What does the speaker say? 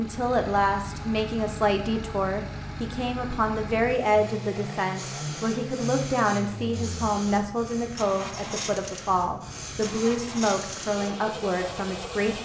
until at last, making a slight detour, he came upon the very edge of the descent, where he could look down and see his home nestled in the cove at the foot of the fall, the blue smoke curling upward from its great